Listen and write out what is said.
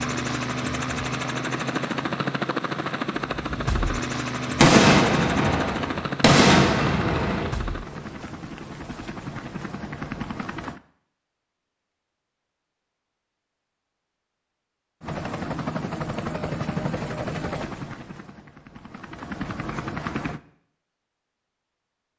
(no speech)